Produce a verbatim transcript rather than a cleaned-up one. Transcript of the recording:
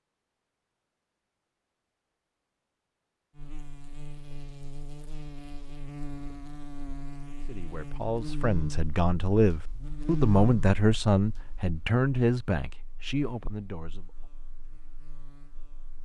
City where Paul's friends had gone to live. The moment that her son had turned his back, she opened the doors of